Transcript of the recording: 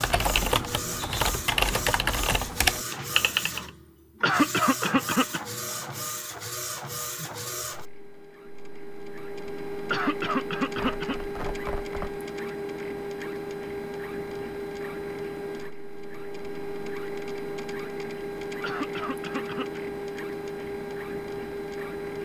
(no speech)